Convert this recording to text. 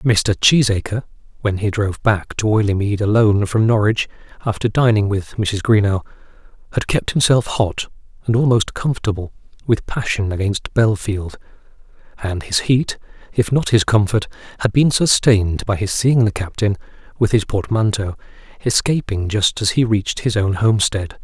Mr. Cheesacre, when he drove back to Oileymead alone from Norwich after dining with Mrs. Greenow, had kept himself hot and almost comfortable with passion against Belfield, and his heat, if not his comfort, had been sustained by his seeing the captain, with his portmanteau, escaping just as he reached his own homestead.